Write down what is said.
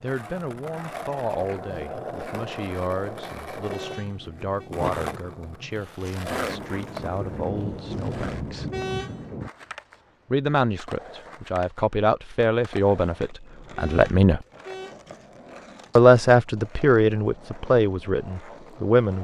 There had been a warm thaw all day, with mushy yards and little streams of dark water gurgling cheerfully into the streets out of old snowbanks. Read the manuscript, which I have copied out fairly for your benefit, and let me know. More or less after the period in which the play was written, the women